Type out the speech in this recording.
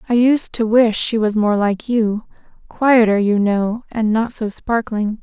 I used to wish she was more like you, quieter, you know, and not so sparkling.